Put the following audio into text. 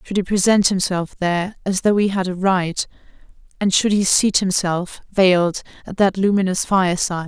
Should he present himself there as though he had a right, and should he seat himself, veiled, at that luminous fireside?